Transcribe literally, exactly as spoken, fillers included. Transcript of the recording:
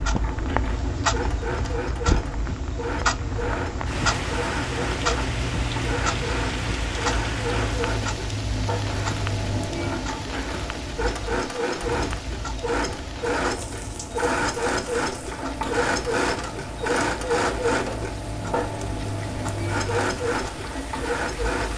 (no speech)